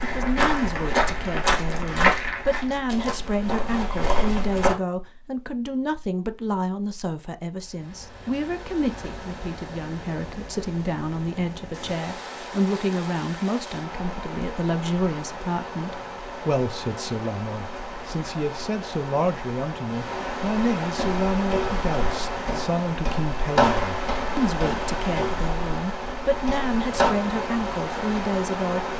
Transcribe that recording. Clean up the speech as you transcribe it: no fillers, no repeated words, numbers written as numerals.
It was Nan's week to care for their room, but Nan had sprained her ankle 3 days ago, and could do nothing but lie on the sofa ever since. "We're a committee," repeated young Herricote, sitting down on the edge of a chair, and looking around most uncomfortably at the luxurious apartment. "Well," said Sir Lamor, "since ye have said so largely unto me, my name is Sir Lamor Pagalis, son unto King Pellinore." Nan's week to care for their room, but Nan had sprained her ankle 3 days ago,